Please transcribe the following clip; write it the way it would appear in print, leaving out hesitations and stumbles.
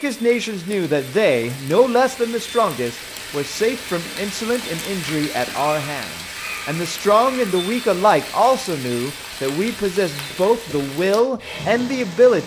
strongest nations knew that they, no less than the strongest, were safe from insolence and injury at our hands. And the strong and the weak alike also knew that we possessed both the will and the ability